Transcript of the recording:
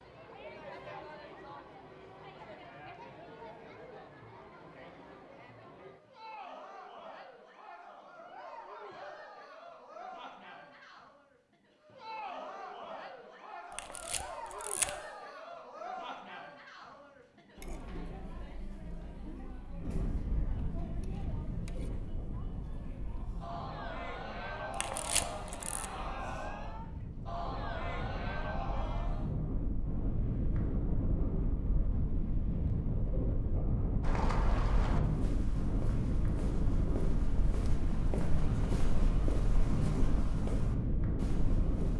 (no speech)